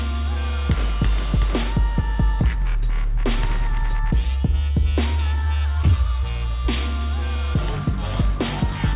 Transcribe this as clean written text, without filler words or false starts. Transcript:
(no speech)